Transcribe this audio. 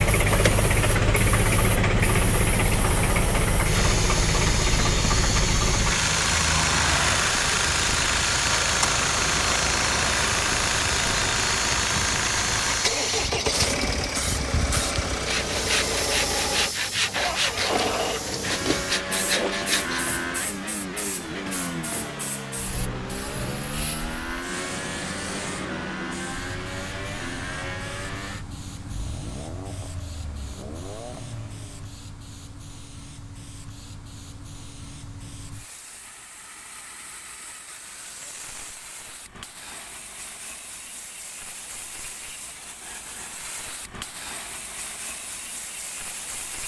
(no speech)